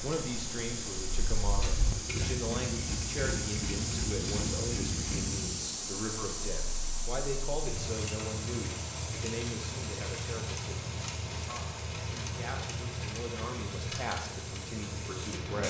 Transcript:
One of these streams was the Chickamauga, which in the language of the Cherokee Indians, who had once owned this region, means the River of Death. Why they called it so, no one knew, but the name was seen to have a terrible taste. The gap through which the Northern Army must pass if it continued to pursue its way.